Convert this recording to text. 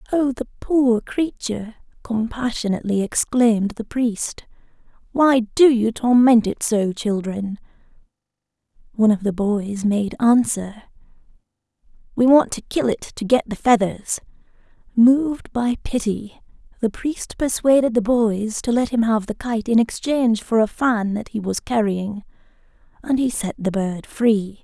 "Oh, the poor creature!" compassionately exclaimed the priest. "Why do you torment it so, children?" One of the boys made answer. "We want to kill it to get the feathers." Moved by pity, the priest persuaded the boys to let him have the kite in exchange for a fan that he was carrying, and he set the bird free.